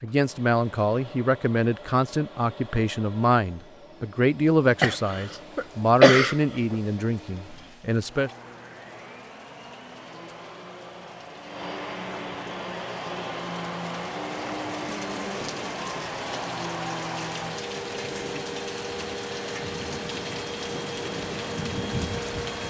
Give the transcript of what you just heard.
Against melancholy, he recommended constant occupation of mind, a great deal of exercise, moderation in eating and drinking, and especially